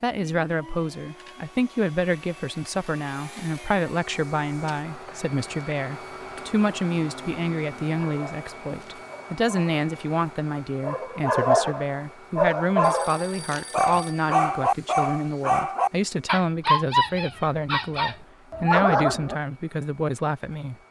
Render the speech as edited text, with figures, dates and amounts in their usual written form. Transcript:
That is rather a poser. I think you had better give her some supper now, and a private lecture by and by, said Mr. Bear, too much amused to be angry at the young lady's exploit. "A dozen nans if you want them, my dear," answered Mr. Bear, who had room in his fatherly heart for all the naughty, neglected children in the world. "I used to tell him because I was afraid of Father Niccolo, and now I do sometimes because the boys laugh at me."